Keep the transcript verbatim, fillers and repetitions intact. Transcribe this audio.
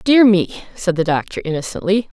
"Dear me," said the doctor innocently.